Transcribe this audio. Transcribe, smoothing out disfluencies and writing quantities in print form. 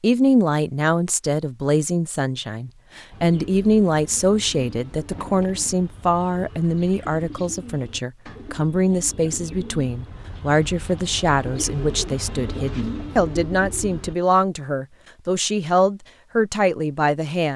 Evening light now instead of blazing sunshine, and evening light so shaded that the corners seem far and the many articles of furniture, cumbering the spaces between, larger for the shadows in which they stood hidden. It did not seem to belong to her, though she held her tightly by the hand.